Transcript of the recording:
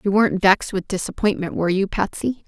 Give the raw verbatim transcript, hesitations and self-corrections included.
You weren't vexed with disappointment, were you, Patsy?